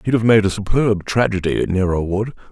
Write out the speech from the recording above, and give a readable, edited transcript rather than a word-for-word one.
He'd have made a superb tragedy, Nero would,